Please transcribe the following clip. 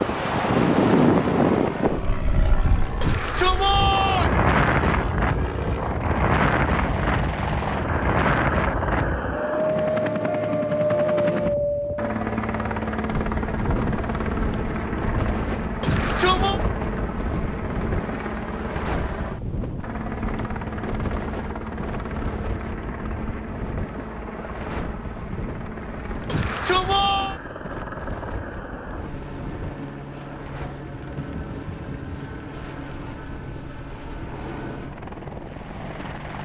(no speech)